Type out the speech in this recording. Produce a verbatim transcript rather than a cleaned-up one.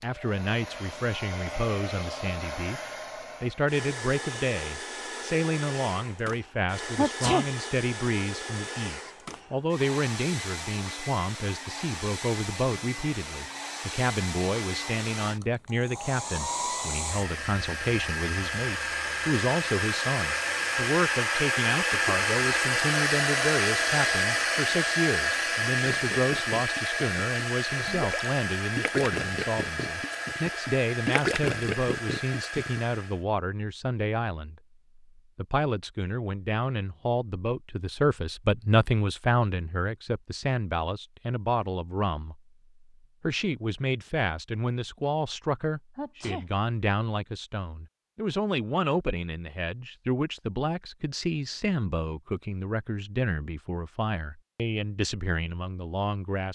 After a night's refreshing repose on the sandy beach, they started at break of day, sailing along very fast with a strong and steady breeze from the east, although they were in danger of being swamped as the sea broke over the boat repeatedly. The cabin boy was standing on deck near the captain when he held a consultation with his mate, who was also his son. The work of taking out the cargo was continued under various captains for six years, and then Mister Gross lost his schooner and was himself landed in the port of insolvency. Next day, the masthead of the boat was seen sticking out of the water near Sunday Island. The pilot schooner went down and hauled the boat to the surface, but nothing was found in her except the sand ballast and a bottle of rum. Her sheet was made fast, and when the squall struck her, she had gone down like a stone. There was only one opening in the hedge, through which the blacks could see Sambo cooking the wreckers' dinner before a fire, and disappearing among the long grass